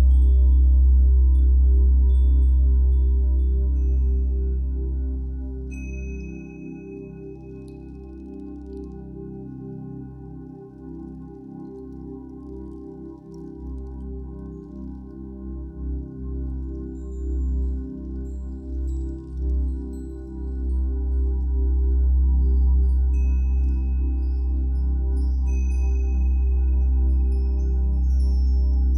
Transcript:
(no speech)